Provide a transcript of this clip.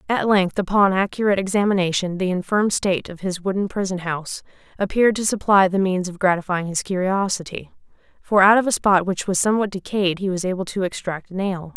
At length, upon accurate examination, the infirm state of his wooden prison house appeared to supply the means of gratifying his curiosity, for out of a spot which was somewhat decayed he was able to extract a nail.